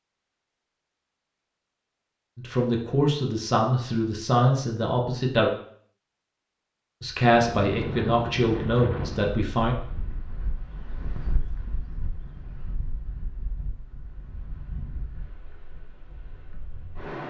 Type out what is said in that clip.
From the course of the Sun through the signs in the opposite direction cast by equinoctial nodes that we find